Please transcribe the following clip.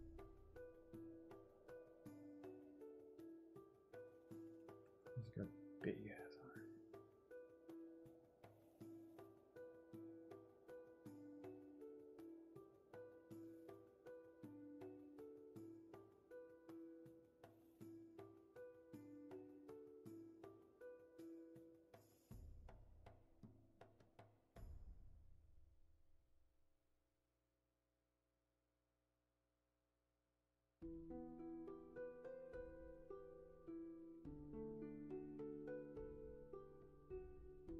He's got big ass arms.